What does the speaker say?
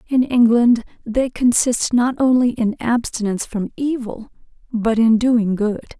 In England, they consist not only in abstinence from evil, but in doing good.